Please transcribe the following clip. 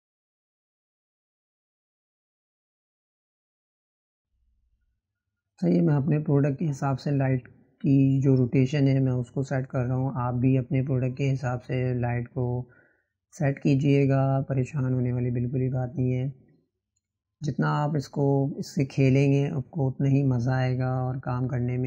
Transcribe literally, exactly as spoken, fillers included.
तो ये मैं अपने प्रोडक्ट के हिसाब से लाइट की जो रोटेशन है मैं उसको सेट कर रहा हूँ। आप भी अपने प्रोडक्ट के हिसाब से लाइट को सेट कीजिएगा, परेशान होने वाली बिल्कुल ही बात नहीं है। जितना आप इसको इससे खेलेंगे आपको उतना ही मज़ा आएगा और काम करने में